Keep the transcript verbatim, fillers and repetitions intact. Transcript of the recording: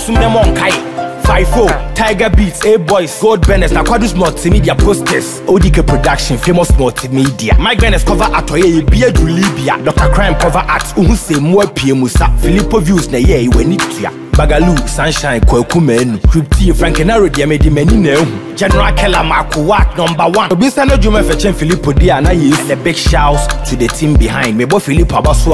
Sum them on kai. Fifo, Tiger Beats, A-Boys, Gold Bennett, Aquadus Multimedia Posters, O D K Production, Famous Multimedia. Mike Bennett cover art, Oye, Bia Julibia, Doctor Crime cover art, Unse Mwe P Musa, Filippo Views, na ye, Wenitia, Bagalu, Sunshine, Kwekumen, Crypti, Frankenaro, Diamedi Menino, General Keller, Marco Watt, number one. Obisa no Jume Fetchen Filippo Dia, na ye, and a big shouts to the team behind me, both Filippo Abaso.